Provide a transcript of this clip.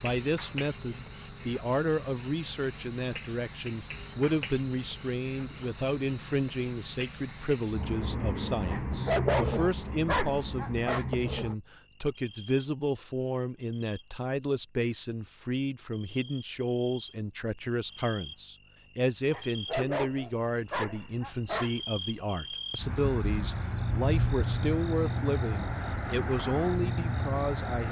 By this method, the ardor of research in that direction would have been restrained without infringing the sacred privileges of science. The first impulse of navigation took its visible form in that tideless basin freed from hidden shoals and treacherous currents, as if in tender regard for the infancy of the art. Possibilities, life were still worth living. It was only because I